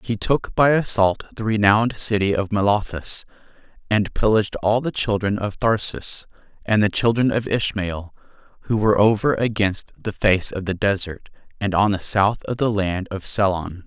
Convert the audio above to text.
he took by assault the renowned city of Miletus, and pillaged all the children of Tharsis, and the children of Ishmael, who were over against the face of the desert, and on the south of the land of Selon.